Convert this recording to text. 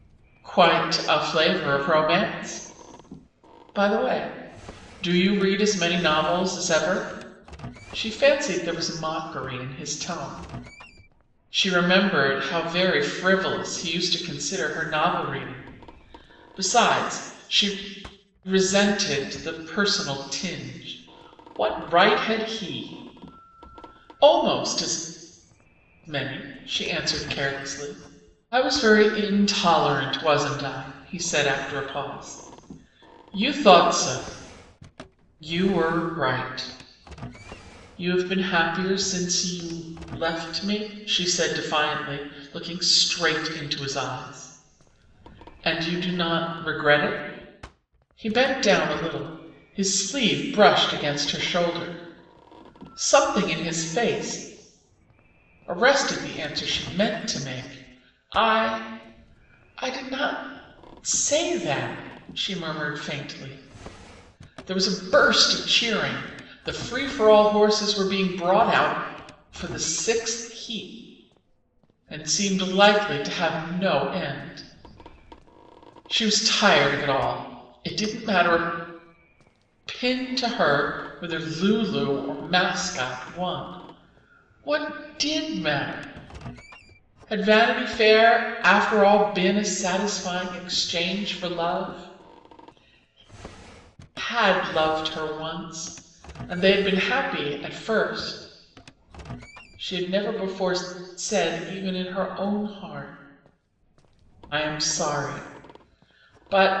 Quite a flavor of romance. By the way, do you read as many novels as ever? She fancied there was a mockery in his tone. She remembered how very frivolous he used to consider her novel reading. Besides, she resented the personal tinge. What right had he? Almost as many, she answered carelessly. I was very intolerant, wasn't I? He said after a pause. You thought so. You were right. You have been happier since you left me, she said defiantly, looking straight into his eyes. And you do not regret it? He bent down a little. His sleeve brushed against her shoulder. Something in his face arrested the answer she meant to make. I did not say that, she murmured faintly. There was a burst of cheering. The free-for-all horses were being brought out for the 6th heat, and seemed likely to have no end. She was tired of it all. It didn't matter a pin to her whether Lulu or Mascot won. What did matter? Had Vanity Fair, after all, been a satisfying exchange for love? Had loved her once, and they had been happy at first. She had never before said, even in her own heart, I am sorry. But